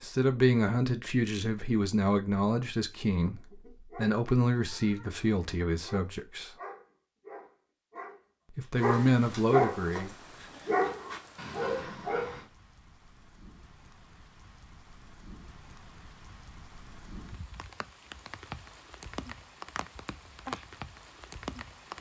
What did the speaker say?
Instead of being a hunted fugitive, he was now acknowledged as king and openly received the fealty of his subjects. If they were men of low degree,